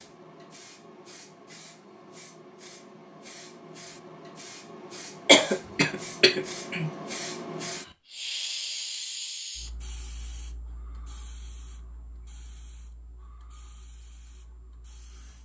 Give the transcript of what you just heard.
(no speech)